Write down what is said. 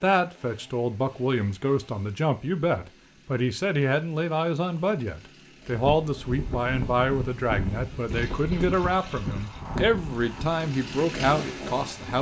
That fetched old Buck Williams' ghost on the jump, you bet, but he said he hadn't laid eyes on Bud yet. They hauled the sweep by and by with a dragnet, but they couldn't get a rap from him. Every time he broke out it cost the house